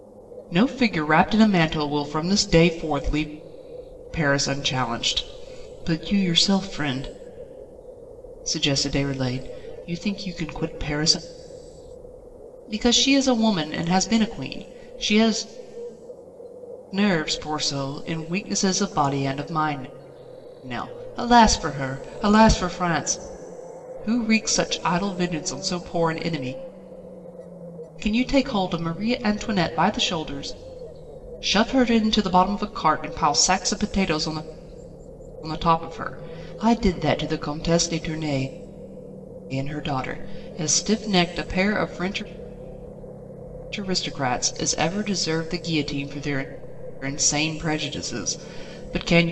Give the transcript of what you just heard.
No figure wrapped in a mantle will from this day forth leave Paris unchallenged." "But you yourself, friend," suggested Déroulède, "you think you can quit Paris?" "Because she is a woman, and has been a queen. She has nerves, poor soul, and weaknesses of body and of mind now. Alas for her! Alas for France! Who wreaks such idle vengeance on so poor an enemy? Can you take hold of Marie Antoinette by the shoulders, shove her into the bottom of a cart, and pile sacks of potatoes on the top of her? I did that to the Comtesse de Tournay and her daughter, as stiff-necked a pair of French aristocrats as ever deserved the guillotine for their insane prejudices. But can